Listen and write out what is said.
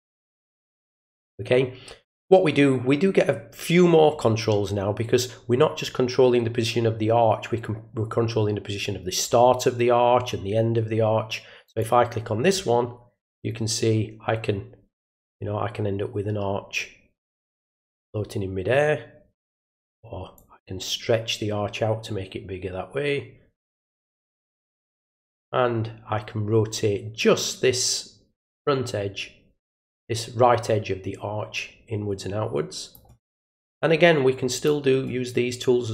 Okay, what we do get a few more controls now, because we're not just controlling the position of the arch, we're controlling the position of the start of the arch and the end of the arch. So if I click on this one, you can see I can end up with an arch floating in midair, or I can stretch the arch out to make it bigger that way. And I can rotate just this front edge, this right edge of the arch, inwards and outwards. And again, we can still use these tools